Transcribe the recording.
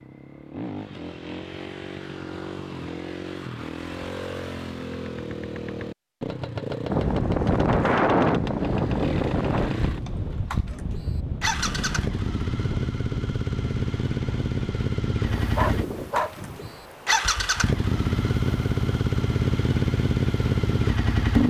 (no speech)